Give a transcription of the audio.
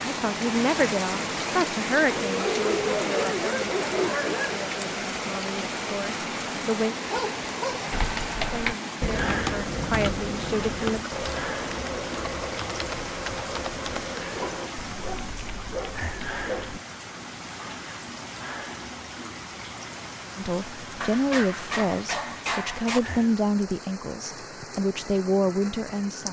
I thought we'd never get off. Such a hurricane. The wind quietly shouted from the generally of fez, which covered them down to the ankles, and which they wore winter and summer.